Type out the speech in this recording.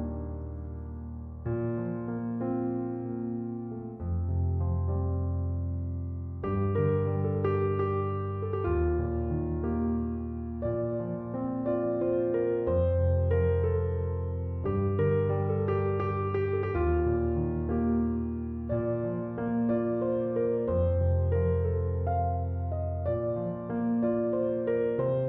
(no speech)